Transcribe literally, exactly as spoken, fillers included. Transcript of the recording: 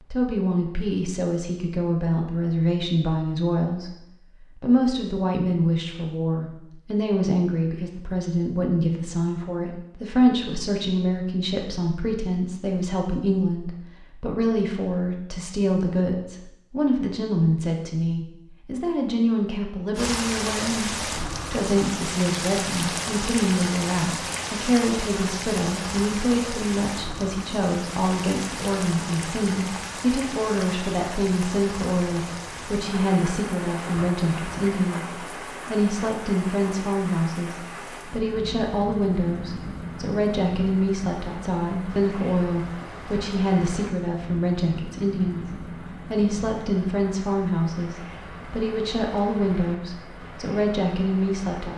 Toby wanted peace so as he could go about the reservation buying his oils, but most of the white men wished for war, and they was angry because the president wouldn't give the sign for it. The French was searching American ships on pretense they was helping England, but really for to steal the goods. One of the gentlemen said to me, "Is that a genuine cap of liberty you're wearing?" Judge Cecile's read them, and putting me in their lap. I carried Toby's foot up, and he played pretty much as he chose, all against the ordinance and sin. He took orders for that famous cynical oil, which he had the secret of from Red Jacket's Indian, and he slept in friends' farmhouses, but he would shut all the windows, so Red Jacket and me slept outside, cynical oil, which he had the secret of from Red Jacket's Indians, and he slept in friends' farmhouses, but he would shut all the windows, so Red Jacket and me slept outside.